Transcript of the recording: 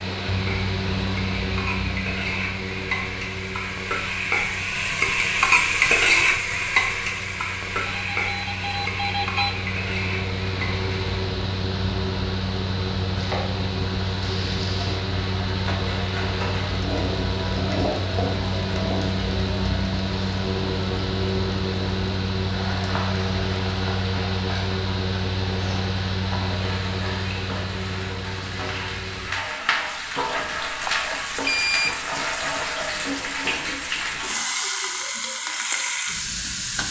(no speech)